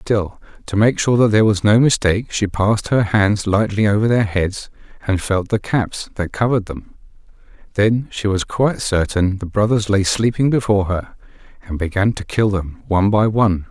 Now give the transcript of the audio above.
Still, to make sure that there was no mistake, she passed her hands lightly over their heads and felt the caps that covered them. Then she was quite certain the brothers lay sleeping before her, and began to kill them one by one